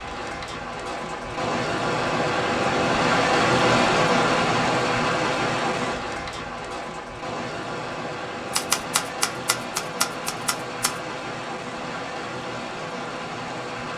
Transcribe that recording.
(no speech)